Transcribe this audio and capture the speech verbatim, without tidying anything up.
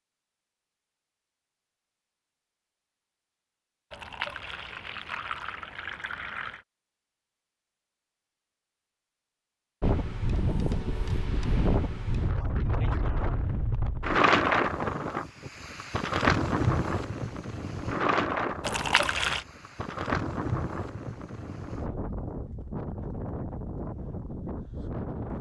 (no speech)